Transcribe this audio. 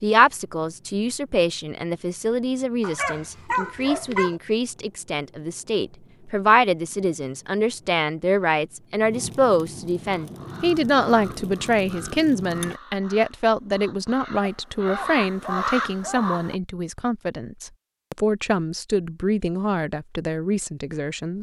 The obstacles to usurpation and the facilities of resistance increase with the increased extent of the state, provided the citizens understand their rights and are disposed to defend. He did not like to betray his kinsman, and yet felt that it was not right to refrain from taking someone into his confidence. The 4 chums stood breathing hard after their recent exertions.